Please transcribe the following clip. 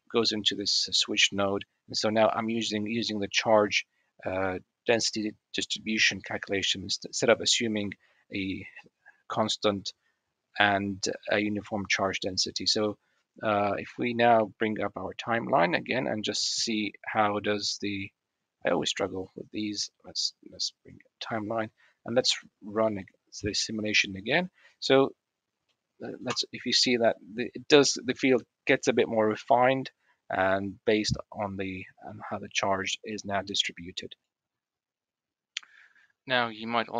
goes into this switch node. And so now I'm using the charge density distribution calculation instead of assuming a constant and a uniform charge density. So if we now bring up our timeline again and just see how does I always struggle with these. Let's bring up timeline and let's run the simulation again. So if you see that the field gets a bit more refined and based on how the charge is now distributed. Now you might also